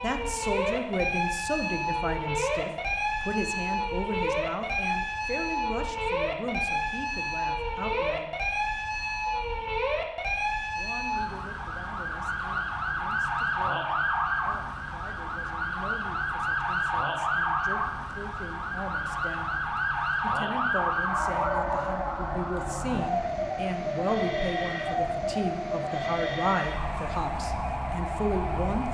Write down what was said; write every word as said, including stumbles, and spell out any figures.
That soldier, who had been so dignified and stiff, put his hand over his mouth and fairly rushed from the room so he could laugh outright. Juan Lugo looked around at us and commenced to blow. Our driver was in no mood for such insults and jerked the thing almost down. Lieutenant Baldwin, saying that the hunt would be worth seeing, and well repay one for the fatigue of the hard ride for hops, and fully one